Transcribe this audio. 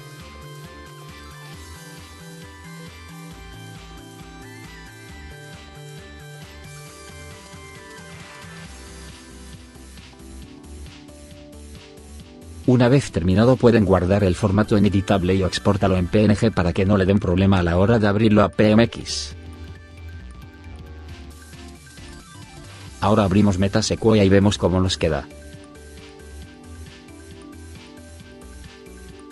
Una vez terminado pueden guardar el formato en editable y exportarlo en PNG para que no le den problema a la hora de abrirlo a PMX. Ahora abrimos Metasequoia y vemos cómo nos queda.